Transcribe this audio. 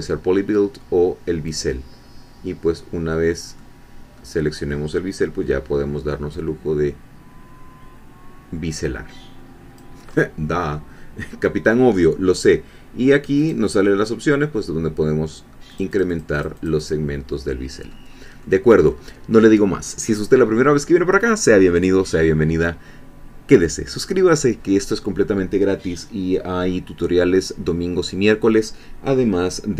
ser Polybuild o el bisel. Y pues una vez seleccionemos el bisel, pues ya podemos darnos el lujo de biselar. Capitán obvio, lo sé. Y aquí nos salen las opciones, pues donde podemos incrementar los segmentos del bisel. De acuerdo, no le digo más. Si es usted la primera vez que viene por acá, sea bienvenido, sea bienvenida. Quédese, suscríbase, que esto es completamente gratis y hay tutoriales domingos y miércoles, además de